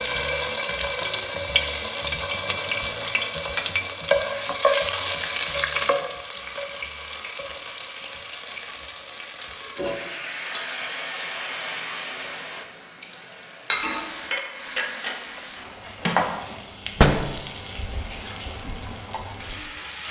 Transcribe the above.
(no speech)